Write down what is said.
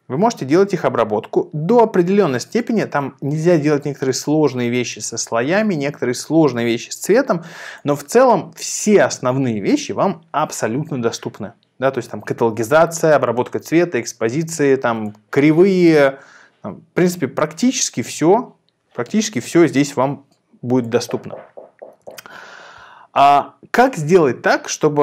Вы можете делать их обработку до определенной степени. Там нельзя делать некоторые сложные вещи со слоями, некоторые сложные вещи с цветом, но в целом все основные вещи вам абсолютно доступны. Да, то есть там каталогизация, обработка цвета, экспозиции, там кривые, там, в принципе, практически все здесь вам будет доступно. А как сделать так, чтобы